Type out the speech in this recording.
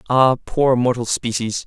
Ah, poor mortal species.